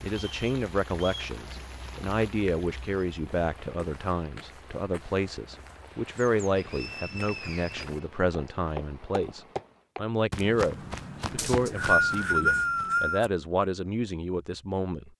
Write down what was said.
It is a chain of recollections, an idea which carries you back to other times, to other places, which very likely have no connection with the present time and place. I'm like Nero, Futur Impossible, and that is what is amusing you at this moment.